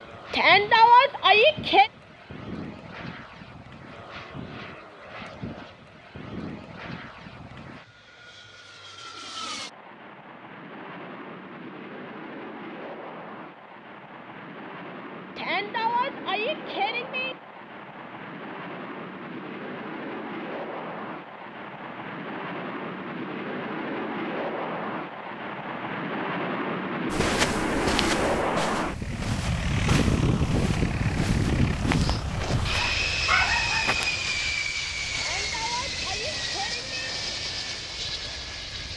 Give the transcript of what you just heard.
$10? Are you kidding? $10? Are you kidding me?